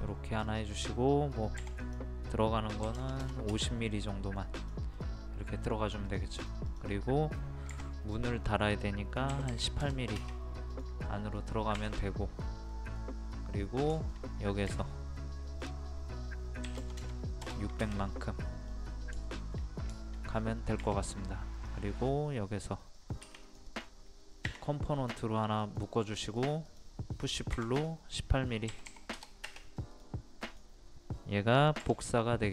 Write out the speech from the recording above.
이렇게 하나 해주시고, 뭐 들어가는 거는 50mm 정도만 이렇게 들어가 주면 되겠죠. 그리고 문을 달아야 되니까 한 18mm 안으로 들어가면 되고, 그리고 여기에서 600만큼 가면 될 것 같습니다. 그리고 여기서 컴포넌트로 하나 묶어 주시고, 푸시풀로 18mm, 얘가 복사가 되겠습니다.